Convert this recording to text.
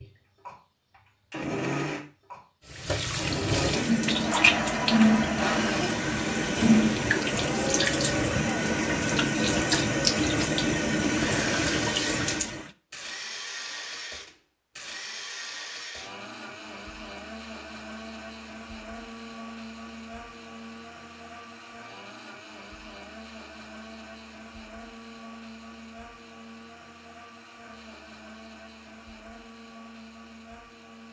(no speech)